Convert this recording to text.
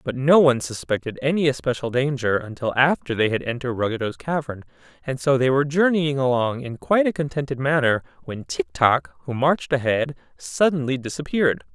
But no one suspected any especial danger until after they had entered Ruggedo's cavern, and so they were journeying along in quite a contented manner when Tik-Tok, who marched ahead, suddenly disappeared.